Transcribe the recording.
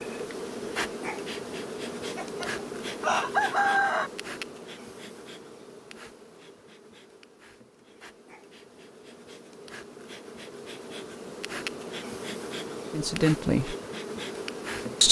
Incidentally,